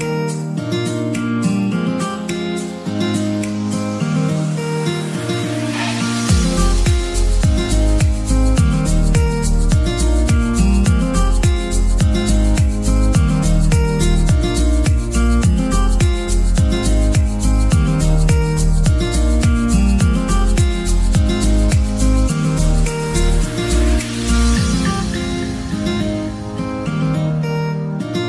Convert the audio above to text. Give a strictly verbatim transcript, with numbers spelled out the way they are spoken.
(no speech)